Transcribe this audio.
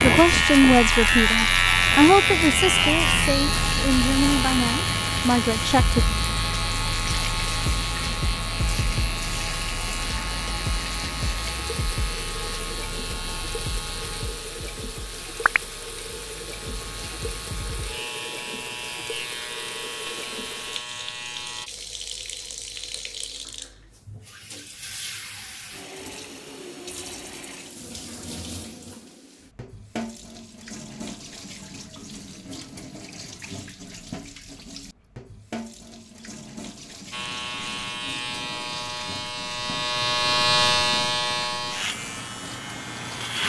The question was repeated. I hope that your sister is safe in Germany by now. Margaret checked it.